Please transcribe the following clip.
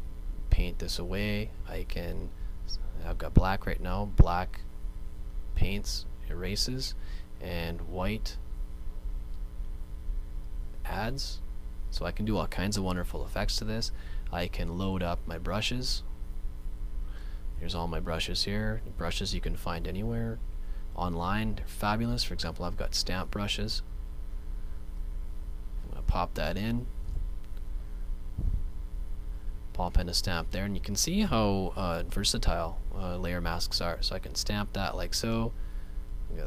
paint this away. I've got black right now. Black paints, erases, and white adds. So I can do all kinds of wonderful effects to this. I can load up my brushes. Here's all my brushes here. Brushes you can find anywhere online. They're fabulous. For example, I've got stamp brushes. I'm going to pop that in. Pop in a stamp there, and you can see how versatile layer masks are. So I can stamp that like so.